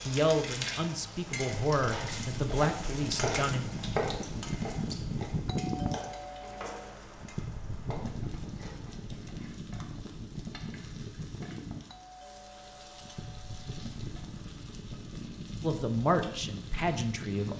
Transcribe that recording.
He yelled in unspeakable horror that the black police had done him. Of the march and pageantry of